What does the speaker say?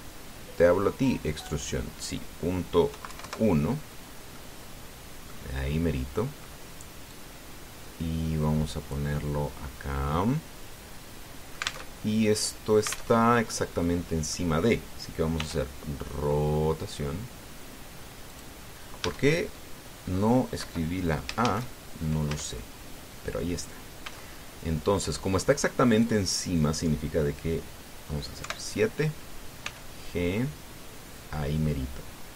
te hablo a ti, extrusión, sí, punto 1, ahí merito, y vamos a ponerlo acá, y esto está exactamente encima de, así que vamos a hacer rotación. ¿Por qué no escribí la A? No lo sé, pero ahí está. Entonces, como está exactamente encima, significa de que vamos a hacer 7G ahí merito.